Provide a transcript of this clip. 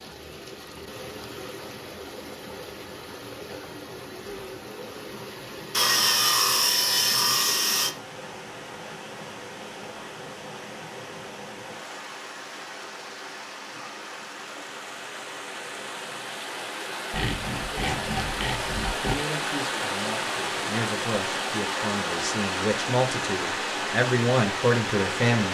Here's a bush, he affirmed, seeing rich multitude, every one according to their family.